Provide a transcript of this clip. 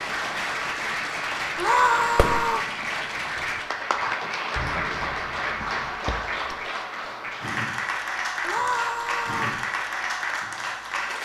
(no speech)